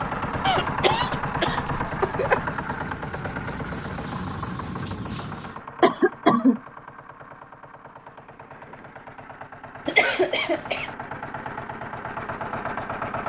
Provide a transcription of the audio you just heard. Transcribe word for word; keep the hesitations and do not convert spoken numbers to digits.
(no speech)